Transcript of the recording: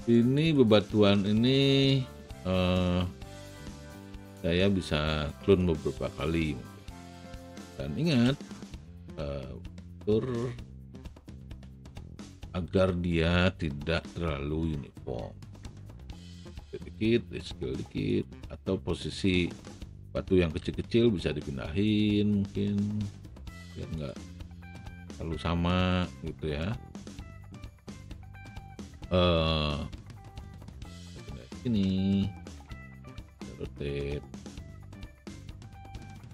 Ini bebatuan ini saya bisa clone beberapa kali. Dan ingat, agar dia tidak terlalu uniform. Dikit, skill dikit, atau posisi batu yang kecil-kecil bisa dipindahin mungkin biar nggak terlalu sama gitu ya. Ini rotate